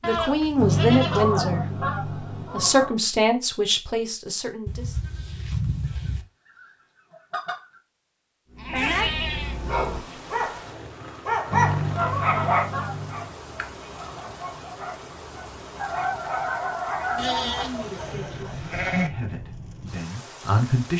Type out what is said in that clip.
The Queen was then at Windsor, a circumstance which placed a certain distance. I have it, then, on condition